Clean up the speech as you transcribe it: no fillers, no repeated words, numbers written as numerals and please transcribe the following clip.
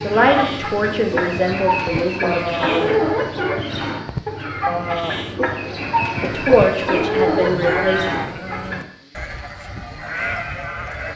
The lighted torches resembled the local a torch which had been replaced